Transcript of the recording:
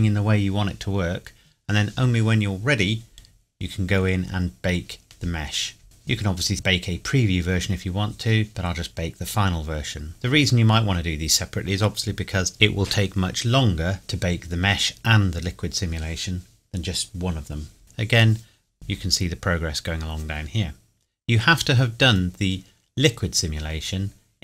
in the way you want it to work, and then only when you're ready you can go in and bake the mesh. You can obviously bake a preview version if you want to, but I'll just bake the final version. The reason you might want to do these separately is obviously because it will take much longer to bake the mesh and the liquid simulation than just one of them. Again, you can see the progress going along down here. You have to have done the liquid simulation